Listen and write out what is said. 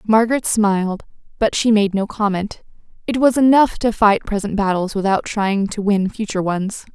Margaret smiled, but she made no comment. It was enough to fight present battles without trying to win future ones.